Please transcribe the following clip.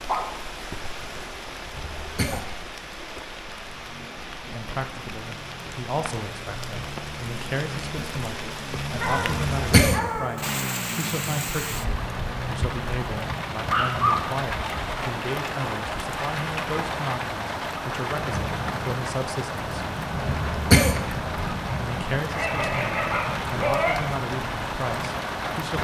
and practicable, he also expects that when he carries his goods to market and offers them at a reasonable price, he shall find purchasers and shall be able, not only to acquire, to engage others to supply him with those commodities which are requisite for his subsistence. When he carries his goods to market and offers them at a reasonable price, he shall